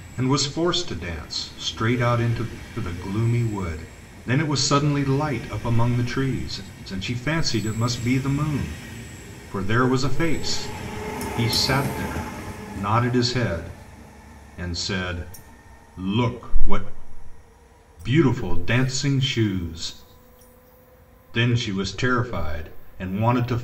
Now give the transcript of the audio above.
and was forced to dance straight out into the gloomy wood. Then it was suddenly light up among the trees, and she fancied it must be the moon, for there was a face. He sat there, nodded his head, and said, "Look, what beautiful dancing shoes!" Then she was terrified and wanted to